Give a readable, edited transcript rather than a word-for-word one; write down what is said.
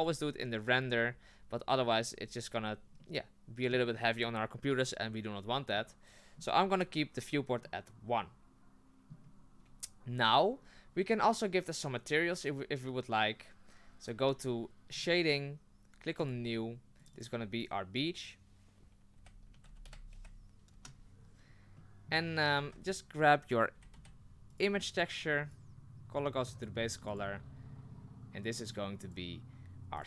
always do it in the render, but otherwise it's just gonna be a little bit heavy on our computers, and we do not want that. So I'm gonna keep the viewport at 1. Now we can also give this some materials if we would like. So go to shading, click on new. This is gonna be our beach, and just grab your image texture. Color goes to the base color, and this is going to be our